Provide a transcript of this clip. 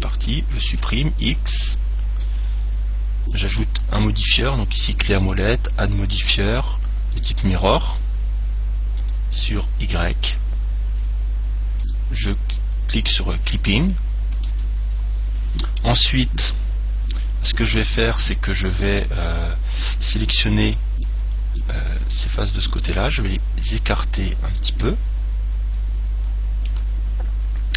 partie, je supprime X, j'ajoute un modifieur, donc ici clé à molette, add modifieur de type mirror sur Y, je clique sur clipping. Ensuite, ce que je vais faire, c'est que je vais sélectionner ces faces de ce côté là, je vais les écarter un petit peu.